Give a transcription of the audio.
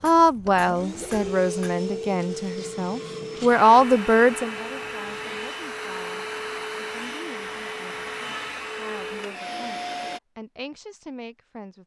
"Ah, well," said Rosamond again to herself, "where all the birds and butterflies and living flowers," the child who was at home, and anxious to make friends with